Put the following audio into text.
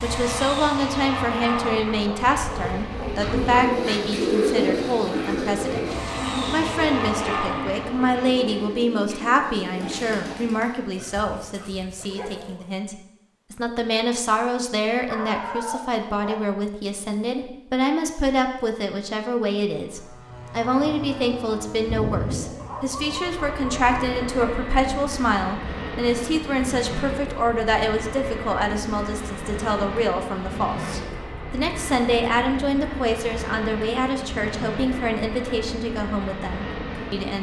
which was so long a time for him to remain taciturn that the fact may be considered wholly unprecedented. "My friend, Mr. Pickwick, my lady will be most happy, I am sure." "Remarkably so," said the MC, taking the hint. "Is not the man of sorrows there in that crucified body wherewith he ascended? But I must put up with it whichever way it is. I've only to be thankful it's been no worse." His features were contracted into a perpetual smile, and his teeth were in such perfect order that it was difficult at a small distance to tell the real from the false. The next Sunday, Adam joined the Poysers on their way out of church, hoping for an invitation to go home with them.